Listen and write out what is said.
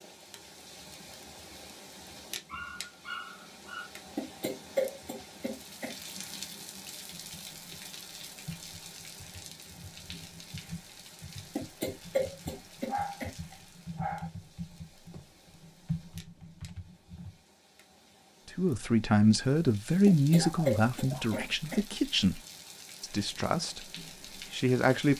Two or three times heard a very musical laugh in the direction of the kitchen. Distrust. She has actually